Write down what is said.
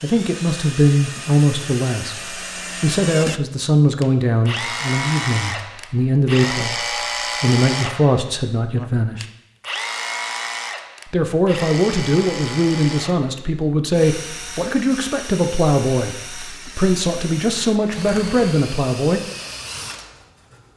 I think it must have been almost the last. We set out as the sun was going down on an evening in the end of April, when the nightly frosts had not yet vanished. Therefore, if I were to do what was rude and dishonest, people would say, "What could you expect of a ploughboy? The prince ought to be just so much better bred than a ploughboy."